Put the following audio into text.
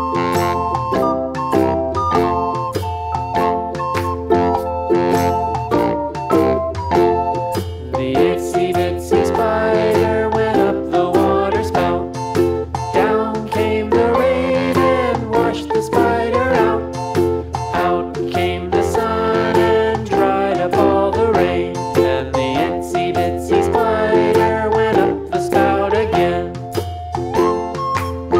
(no speech)